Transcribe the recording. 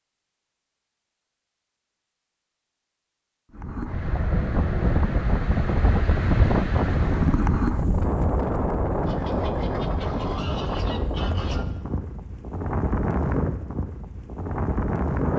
(no speech)